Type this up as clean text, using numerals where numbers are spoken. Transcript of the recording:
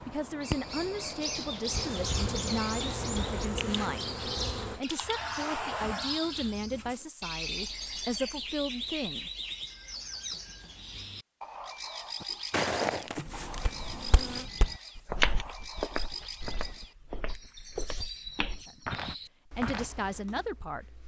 because there is an unmistakable disposition to deny the significance in life, and to set forth the ideal demanded by society as a fulfilled thing. And to disguise another part